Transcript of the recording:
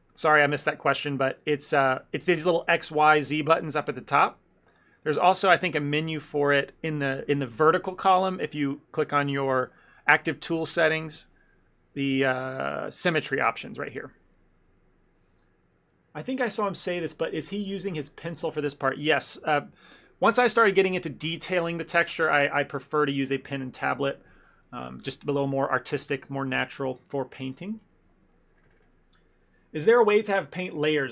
Sorry, I missed that question, but it's these little X, Y, Z buttons up at the top. There's also, I think, a menu for it in the vertical column. If you click on your active tool settings, the symmetry options right here. I think I saw him say this, but is he using his pencil for this part? Yes. Once I started getting into detailing the texture, I prefer to use a pen and tablet. Just a little more artistic, more natural for painting. Is there a way to have paint layers?